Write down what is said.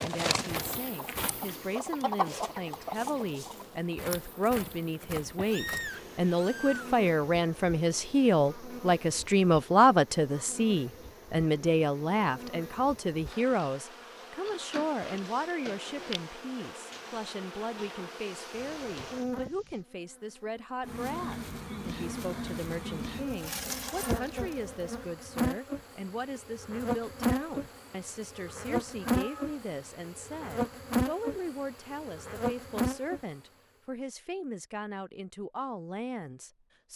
and as he sank, his brazen limbs clanked heavily, and the earth groaned beneath his weight, and the liquid fire ran from his heel like a stream of lava to the sea. And Medea laughed and called to the heroes, "Come ashore and water your ship in peace. Flesh and blood we can face fairly, but who can face this red-hot wrath?" And he spoke to the merchant king, "What country is this, good sir, and what is this new-built town? My sister Circe gave me this and said, 'Go and reward Talus, the faithful servant, for his fame is gone out into all lands.'